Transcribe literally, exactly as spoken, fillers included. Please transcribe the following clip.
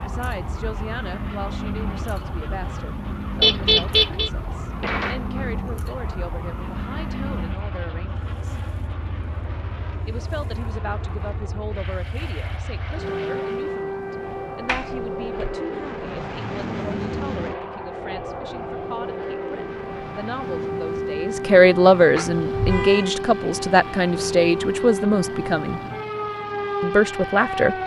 Besides, Josiana, while she knew herself to be a bastard, felt herself a princess, and carried her authority over him with a high tone in all their arrangements. It was felt that he was about to give up his hold over Acadia, Saint Christopher, and Newfoundland, and that he would be but too happy if England would only tolerate the King of France fishing for cod in Cape Breton. The novels of those days carried lovers and engaged couples to that kind of stage which was the most becoming. Burst with laughter.